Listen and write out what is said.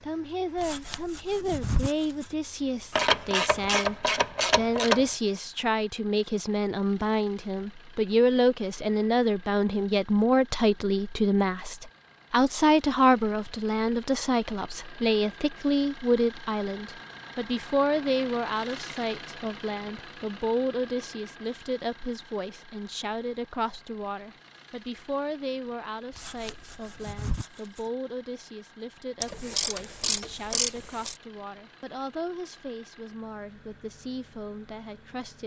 come hither, brave Odysseus," they sang. Then Odysseus tried to make his men unbind him, but Eurylochus and another bound him yet more tightly to the mast. Outside the harbour of the land of the Cyclopes lay a thickly wooded island. But before they were out of sight of land, the bold Odysseus lifted up his voice and shouted across the water. But although his face was marred with the sea foam that had crusted